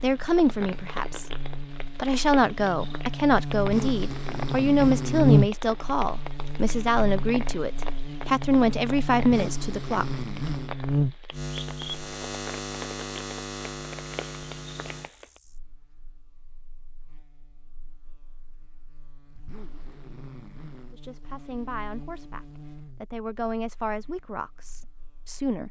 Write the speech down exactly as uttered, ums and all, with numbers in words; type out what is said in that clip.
They are coming for me, perhaps. But I shall not go. I cannot go, indeed, for you know Miss Tilney may still call." Missus Allen agreed to it. Catherine went every five minutes to the clock. Just passing by on horseback, that they were going as far as Wyckrocks sooner.